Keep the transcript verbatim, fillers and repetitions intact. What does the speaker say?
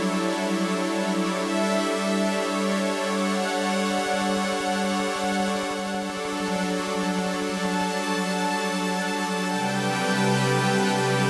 (no speech)